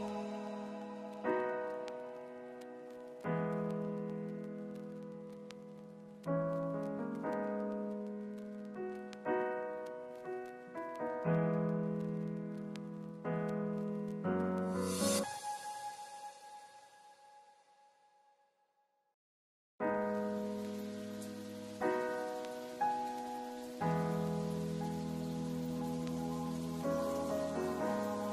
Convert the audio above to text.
(no speech)